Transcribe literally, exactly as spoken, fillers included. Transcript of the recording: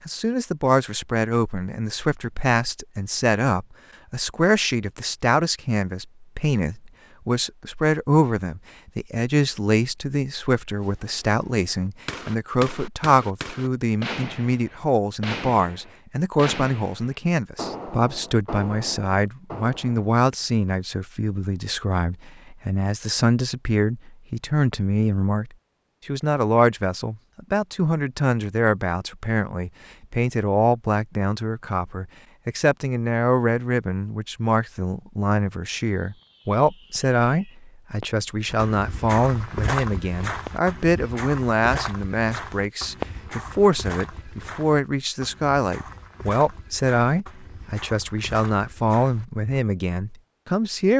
As soon as the bars were spread open and the Swifter passed and set up, a square sheet of the stoutest canvas, painted, was spread over them, the edges laced to the Swifter with the stout lacing, and the crowfoot toggled through the intermediate holes in the bars and the corresponding holes in the canvas. Bob stood by my side, watching the wild scene I had so feebly described, and as the sun disappeared, he turned to me and remarked, "She was not a large vessel, about two hundred tons or thereabouts apparently, painted all black down to her copper, excepting a narrow red ribbon which marked the line of her sheer." "Well," said I, "I trust we shall not fall in with him again. Our bit of a windlass and the mast breaks the force of it before it reached the skylight." "Well," said I, "I trust we shall not fall in with him again." "Comes here!"